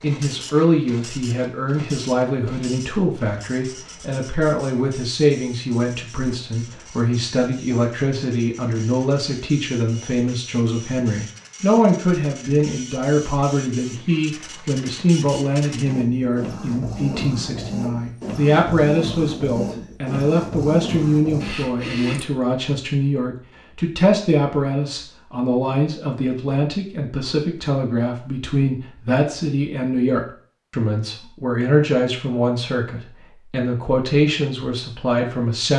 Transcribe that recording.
In his early youth, he had earned his livelihood in a tool factory, and apparently with his savings he went to Princeton, where he studied electricity under no less a teacher than the famous Joseph Henry. No one could have been in dire poverty than he when the steamboat landed him in New York in 1869. The apparatus was built, and I left the Western Union Floyd and went to Rochester, New York, to test the apparatus on the lines of the Atlantic and Pacific Telegraph between that city and New York. Instruments were energized from one circuit, and the quotations were supplied from a